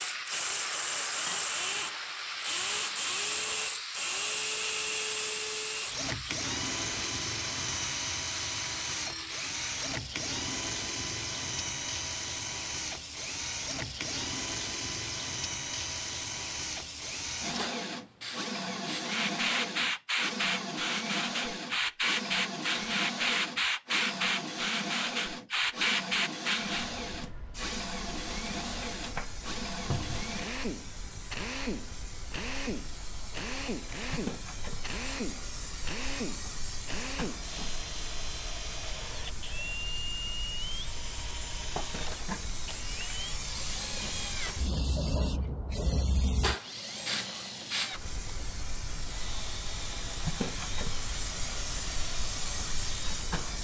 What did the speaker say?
(no speech)